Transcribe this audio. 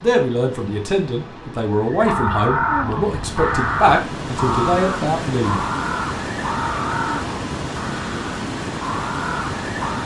There we learned from the attendant that they were away from home and were not expected back until today at about noon.